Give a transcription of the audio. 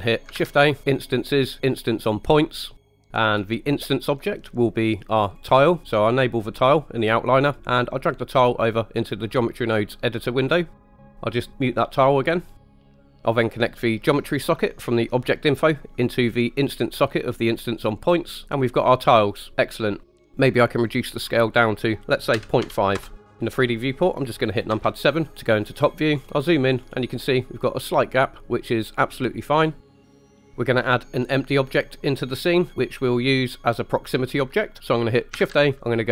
hit Shift A, instances, instance on points, and the instance object will be our tile. So I'll enable the tile in the outliner, and I'll drag the tile over into the Geometry Nodes editor window. I'll just mute that tile again. I'll then connect the geometry socket from the object info into the instance socket of the instance on points, and we've got our tiles. Excellent. Maybe I can reduce the scale down to, let's say, 0.5. In the 3D viewport, I'm just going to hit numpad 7 to go into top view. I'll zoom in, and you can see we've got a slight gap, which is absolutely fine. We're going to add an empty object into the scene, which we'll use as a proximity object. So I'm going to hit Shift A, I'm going to go